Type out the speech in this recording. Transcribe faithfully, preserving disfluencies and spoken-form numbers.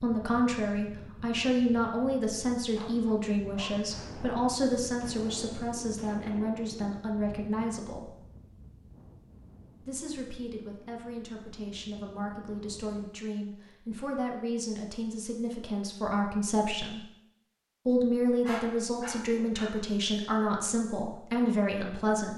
On the contrary, I show you not only the censored evil dream wishes, but also the censor which suppresses them and renders them unrecognizable. This is repeated with every interpretation of a markedly distorted dream, and for that reason attains a significance for our conception. Hold merely that the results of dream interpretation are not simple and very unpleasant.